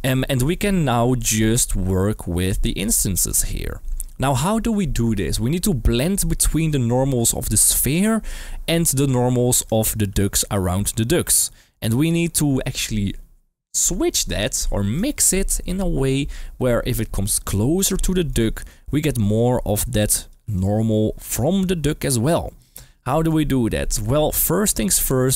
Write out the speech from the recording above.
And we can now just work with the instances here. Now, how do we do this? We need to blend between the normals of the sphere and the normals of the ducks around the ducks. And we need to actually switch that or mix it in a way where if it comes closer to the duck, we get more of that normal from the duck as well. How do we do that? Well, first things first,